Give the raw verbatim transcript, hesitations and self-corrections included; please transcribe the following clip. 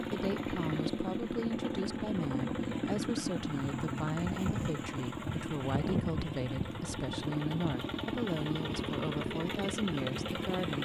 The date palm was probably introduced by man, as were certainly the vine and the fig tree, which were widely cultivated, especially in the north. Babylonia was for over four thousand years the garden